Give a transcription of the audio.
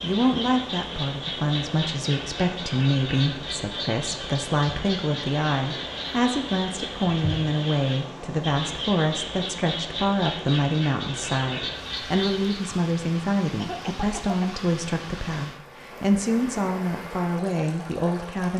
You won't like that part of the fun as much as you expect to, maybe, said Chris, with a sly twinkle of the eye, as he glanced at Corny and then away to the vast forest that stretched far up the mighty mountain's side. And relieved his mother's anxiety, he pressed on till he struck the path, and soon saw not far away the old cabin